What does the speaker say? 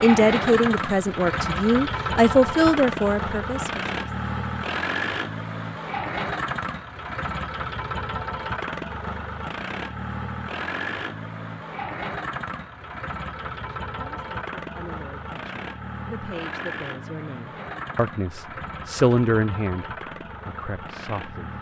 In dedicating the present work to you, I fulfill therefore a purpose. Always look with unalloyed pleasure to the page that bears your name. Darkness, cylinder in hand, I crept softly